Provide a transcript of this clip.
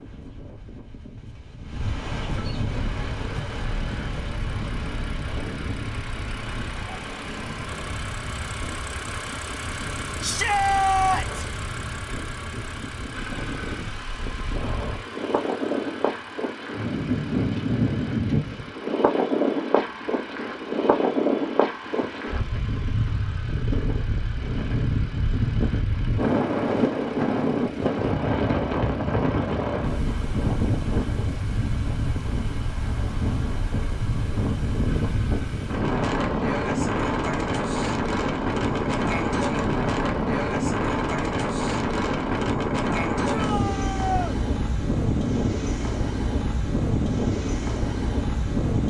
(no speech)